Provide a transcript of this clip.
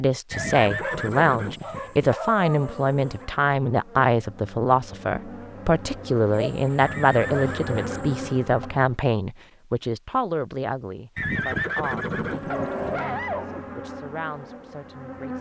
is to say, to lounge, is a fine employment of time in the eyes of the philosopher, particularly in that rather illegitimate species of campaign, which is tolerably ugly, but odd, which surrounds certain great